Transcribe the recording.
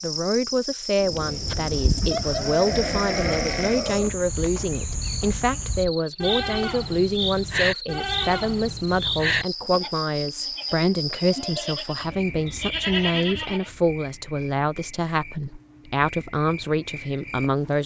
The road was a fair one, that is, it was well defined and there was no danger of losing it. In fact, there was more danger of losing oneself in its fathomless mud-holes and quagmires. Brandon cursed himself for having been such a knave and a fool as to allow this to happen, out of arm's reach of him, among those